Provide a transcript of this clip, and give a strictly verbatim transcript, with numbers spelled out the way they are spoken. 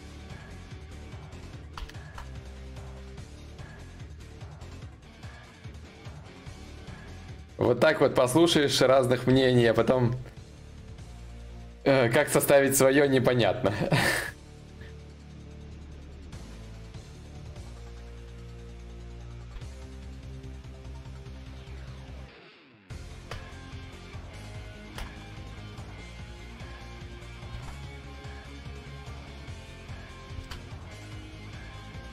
Вот так вот послушаешь разных мнений, а потом э, как составить свое, непонятно.